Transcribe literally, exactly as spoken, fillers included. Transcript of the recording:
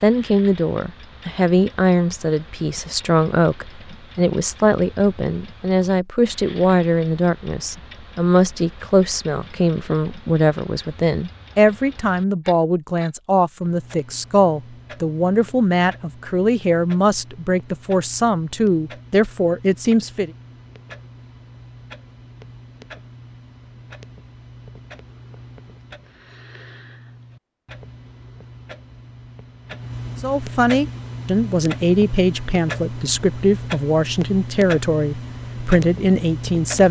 Then came the door, a heavy, iron-studded piece of strong oak, and it was slightly open, and as I pushed it wider in the darkness, a musty, close smell came from whatever was within. Every time the ball would glance off from the thick skull, the wonderful mat of curly hair must break the force some, too. Therefore, it seems fitting. So funny was an eighty-page pamphlet descriptive of Washington Territory, printed in eighteen seventy.